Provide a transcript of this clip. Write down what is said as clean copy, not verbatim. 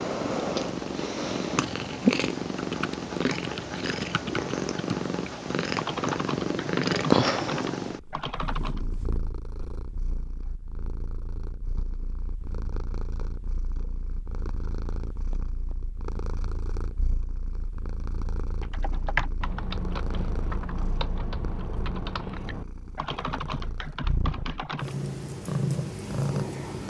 (no speech)